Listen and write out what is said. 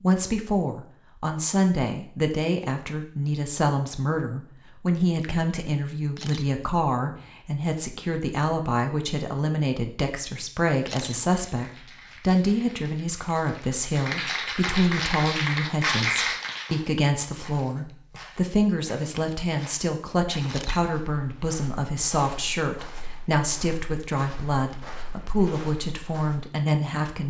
Once before, on Sunday, the day after Nita Selim's murder, when he had come to interview Lydia Carr and had secured the alibi which had eliminated Dexter Sprague as a suspect, Dundee had driven his car up this hill between the tall yew hedges, beak against the floor, the fingers of his left hand still clutching the powder-burned bosom of his soft shirt, now stiffed with dry blood, a pool of which had formed and then half